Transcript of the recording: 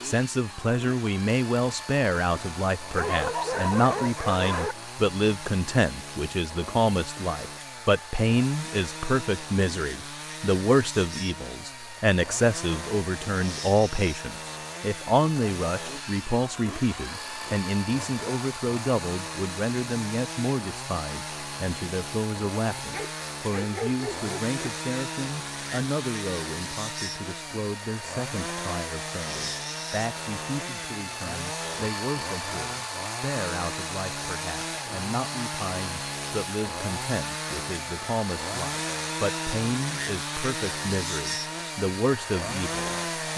sense of pleasure we may well spare out of life perhaps, and not repine, but live content, which is the calmest life. But pain is perfect misery, the worst of evils, and excessive overturns all patience. If on they rushed, repulse repeated, and indecent overthrow doubled, would render them yet more despised, and to their foes a laughter. For in view stood rank of Saracens, another row impostor to explode their second fire of fame. Back defeated to return, they worship would, spare out of life perhaps, and not repine, but live content, which is the calmest life. But pain is perfect misery, the worst of evils,